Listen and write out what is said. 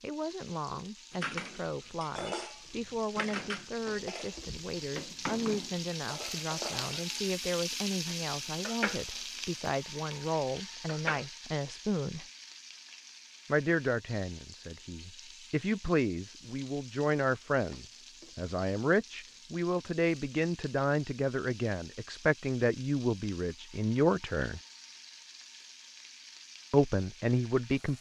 It wasn't long, as the crow flies, before one of the third assistant waiters unloosened enough to drop round and see if there was anything else I wanted, besides one roll and a knife and a spoon. "My dear D'Artagnan," said he, "if you please, we will join our friends. As I am rich, we will today begin to dine together again, expecting that you will be rich in your turn." Open, and he would be